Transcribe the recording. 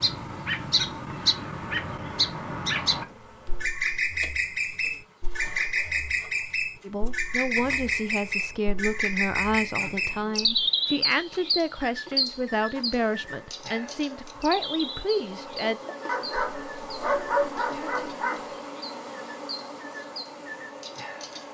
No wonder she has a scared look in her eyes all the time. She answered their questions without embarrassment, and seemed quietly pleased at